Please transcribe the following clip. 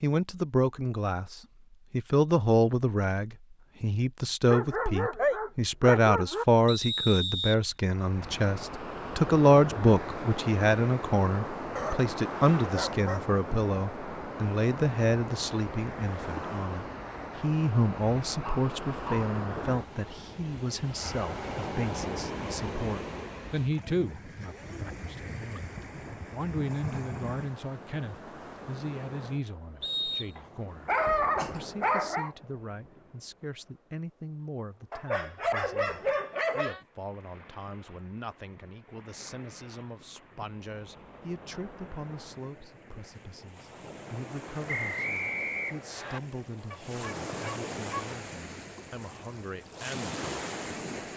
He went to the broken glass. He filled the hole with a rag. He heaped the stove with peat. He spread out as far as he could the bearskin on the chest, took a large book which he had in a corner, placed it under the skin for a pillow, and laid the head of the sleeping infant on it. He whom all supports were failing felt that he was himself the basis of support. Then he too left the breakfast in the morning. Wandering into the garden, saw Kenneth busy at his easel in a shady corner. He perceived the sea to the right, and scarcely anything more of the town to his left. We have fallen on times when nothing can equal the cynicism of spongers. He had tripped upon the slopes of precipices, and had recovered himself. He had stumbled into holes and had been again. I'm hungry and